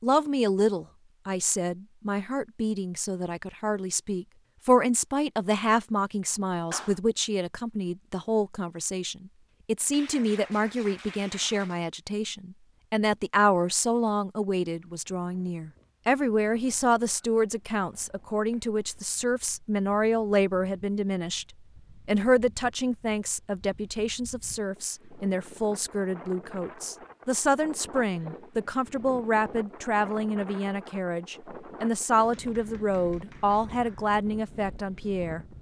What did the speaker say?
"Love me a little," I said, my heart beating so that I could hardly speak. For in spite of the half-mocking smiles with which she had accompanied the whole conversation, it seemed to me that Marguerite began to share my agitation, and that the hour so long awaited was drawing near. Everywhere he saw the steward's accounts, according to which the serfs' manorial labor had been diminished, and heard the touching thanks of deputations of serfs in their full-skirted blue coats. The southern spring, the comfortable, rapid traveling in a Vienna carriage, and the solitude of the road all had a gladdening effect on Pierre,